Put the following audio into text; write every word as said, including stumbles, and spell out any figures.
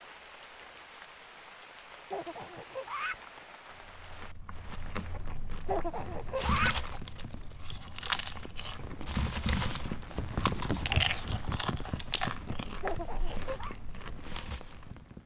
(no speech)